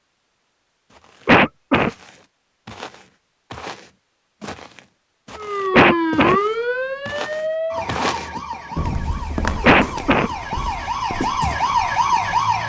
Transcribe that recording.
(no speech)